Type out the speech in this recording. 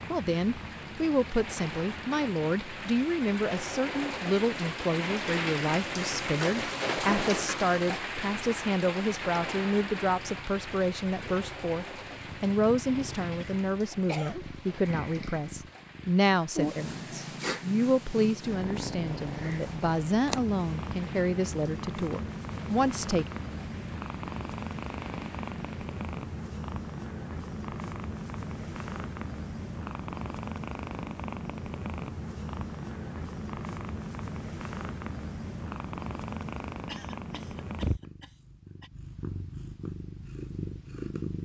Well then, we will put simply, my lord, do you remember a certain little enclosure where your life was spared?" Athos started, passed his hand over his brow to remove the drops of perspiration that burst forth, and rose in his turn with a nervous movement he could not repress. "Now," said Aramis, "you will please to understand, gentlemen, that Bazin alone can carry this letter to Tours. Once take it."